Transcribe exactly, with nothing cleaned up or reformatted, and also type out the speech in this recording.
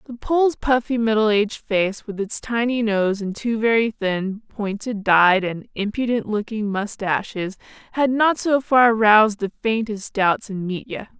The Pole's puffy middle-aged face, with its tiny nose and two very thin, pointed, dyed, and impudent-looking mustaches, had not so far roused the faintest doubts in Mitya.